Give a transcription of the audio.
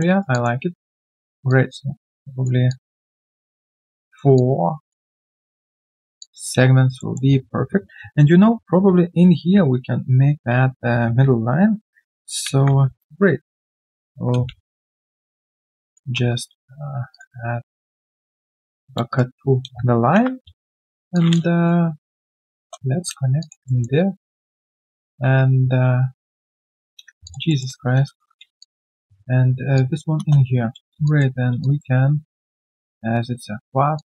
Yeah, I like it. Great. So probably 4 segments will be perfect. And you know, probably in here we can make that middle line. So great. We'll just add a cut to the line, and let's connect in there. And Jesus Christ, and this one in here. Great. And we can, as it's a quad,